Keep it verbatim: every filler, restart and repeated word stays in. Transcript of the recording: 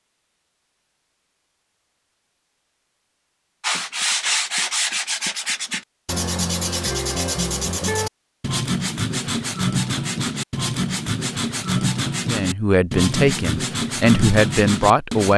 who had been taken, and who had been brought away